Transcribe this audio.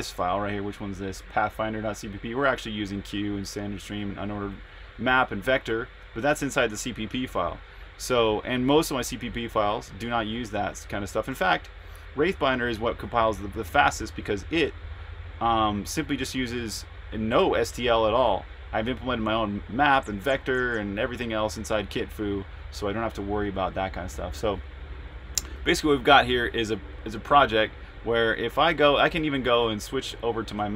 this file right here. Which one's this? Pathfinder.cpp. We're actually using Q and standard stream and unordered map and vector, but that's inside the CPP file. So, and most of my CPP files do not use that kind of stuff. In fact, Wraithbinder is what compiles the fastest because it simply just uses no STL at all. I've implemented my own map and vector and everything else inside KitFu, so I don't have to worry about that kind of stuff. So basically what we've got here is a project where if I can even go and switch over to my